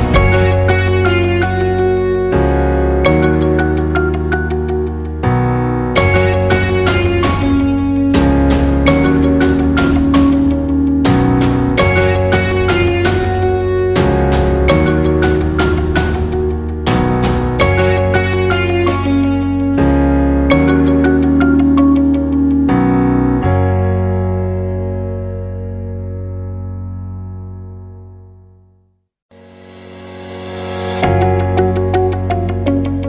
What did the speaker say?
(no speech)